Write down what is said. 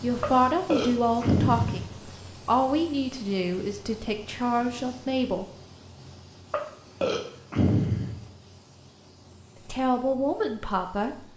Your father will do all the talking. All we need to do is to take charge of Mabel." "The terrible woman, papa.